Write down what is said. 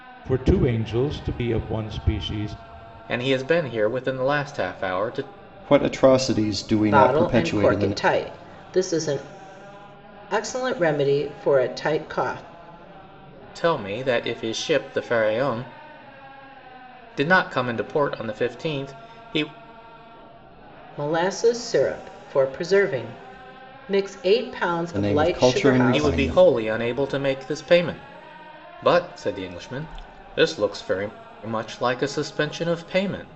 for 2 angels to be of one species. And he has been here within the last half hour to... What atrocities do we not perpetuate? Bottle and cork it tight. This is an excellent remedy for a tight cough. Tell me that if his ship, the Pharaon, did not come into port on the 15th, he... Molasses syrup for preserving. Mix 8 pounds of light sugar house. He would be wholly unable to make this payment. But, said the Englishman, this looks very much like a suspension of payment.